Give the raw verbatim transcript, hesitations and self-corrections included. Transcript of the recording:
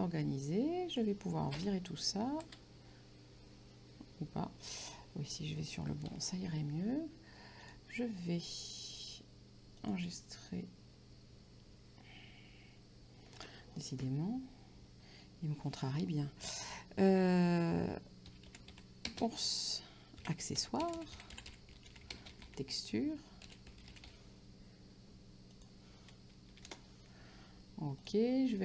organisé. Je vais pouvoir virer tout ça. Ou pas. Oui, si je vais sur le bon, ça irait mieux. Je vais enregistrer. Décidément, il me contrarie bien. Euh, pour accessoires, texture. Ok, je vais